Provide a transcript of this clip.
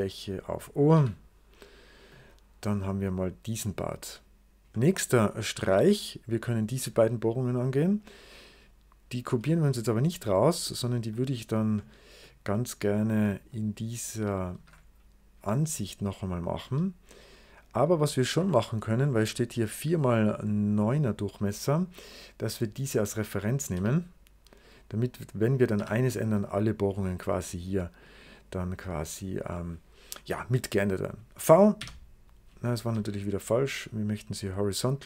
Fläche auf O. Dann haben wir mal diesen Part. Nächster Streich, wir können diese beiden Bohrungen angehen. Die kopieren wir uns jetzt aber nicht raus, sondern die würde ich dann ganz gerne in dieser Ansicht noch einmal machen. Aber was wir schon machen können, weil es steht hier 4×9er Durchmesser, dass wir diese als Referenz nehmen, damit, wenn wir dann eines ändern, alle Bohrungen quasi hier dann quasi ja, mitgeändert werden. V, das war natürlich wieder falsch, wir möchten sie horizontal